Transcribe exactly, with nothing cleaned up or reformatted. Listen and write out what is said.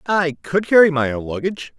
I could carry my own luggage.